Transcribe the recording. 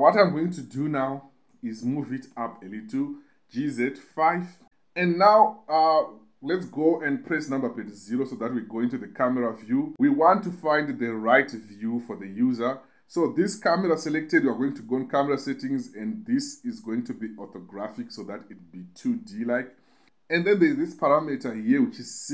What I'm going to do now is move it up a little, GZ5. And now let's go and press number pad 0 so that we go into the camera view. We want to find the right view for the user. So this camera selected, we are going to go on camera settings, and this is going to be orthographic so that it be 2D like. And then there's this parameter here which is